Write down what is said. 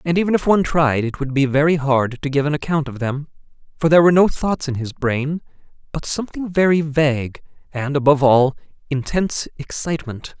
and even if one tried, it would be very hard to give an account of them, for there were no thoughts in his brain, but something very vague, and, above all, intense excitement.